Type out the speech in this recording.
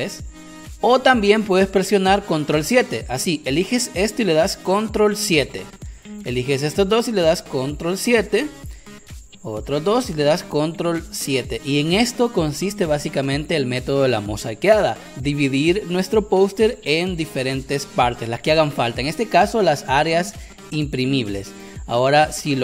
O también puedes presionar control 7, así, eliges esto y le das control 7. Eliges estos dos y le das control 7. Otros dos y le das control 7. Y en esto consiste básicamente el método de la mosaiqueada. Dividir nuestro póster en diferentes partes, las que hagan falta. En este caso las áreas imprimibles. Ahora si lo